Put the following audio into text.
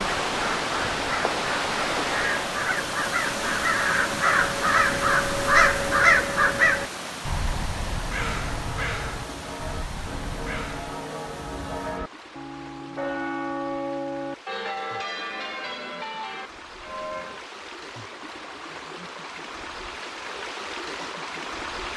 (no speech)